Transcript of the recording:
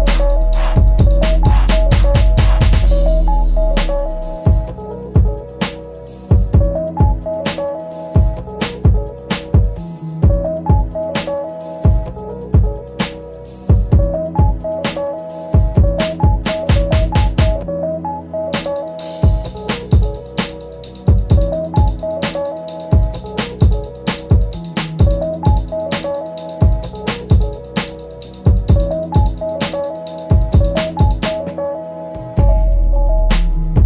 (no speech)